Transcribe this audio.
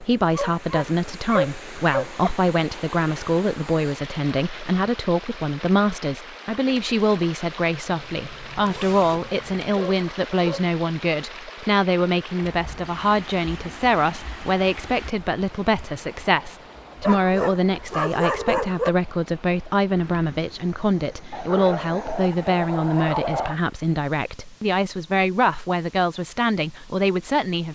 He buys half a dozen at a time. Well, off I went to the grammar school that the boy was attending and had a talk with one of the masters. I believe she will be, said Grace softly. After all, it's an ill wind that blows no one good. Now they were making the best of a hard journey to Serros, where they expected but little better success. Tomorrow or the next day I expect to have the records of both Ivan Abramovich and Condit. It will all help, though the bearing on the murder is perhaps indirect. The ice was very rough where the girls were standing, or they would certainly have